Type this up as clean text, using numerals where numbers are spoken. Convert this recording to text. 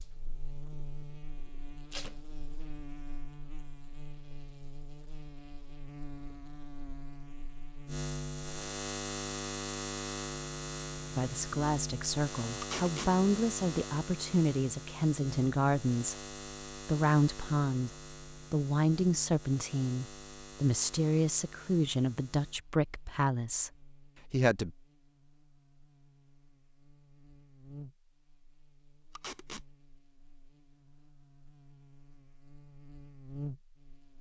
By the Scholastic Circle, how boundless are the opportunities of Kensington Gardens. The Round Pond, the winding Serpentine, the mysterious seclusion of the Dutch brick palace. He had to...